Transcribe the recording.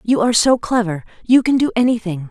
You are so clever. You can do anything.